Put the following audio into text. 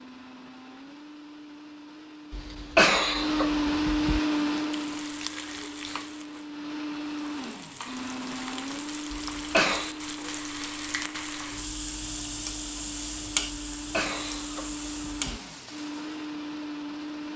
(no speech)